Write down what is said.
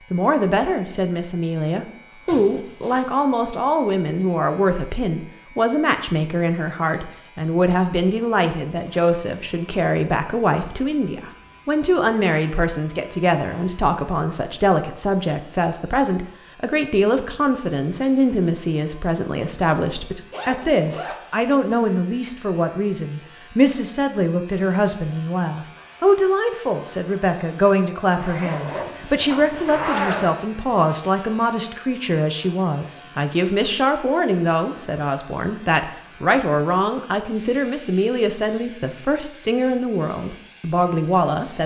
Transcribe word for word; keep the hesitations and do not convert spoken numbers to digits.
"The more the better," said Miss Amelia, who, like almost all women who are worth a pin, was a matchmaker in her heart, and would have been delighted that Joseph should carry back a wife to India. When two unmarried persons get together and talk upon such delicate subjects as the present, a great deal of confidence and intimacy is presently established. But at this, I don't know in the least for what reason, Missus Sedley looked at her husband and laughed. "Oh, delightful," said Rebecca, going to clap her hands. But she recollected herself and paused, like a modest creature as she was. "I give Miss Sharp warning, though," said Osborne, "that, right or wrong, I consider Miss Amelia Sedley the first singer in the world." Boggley Wollah said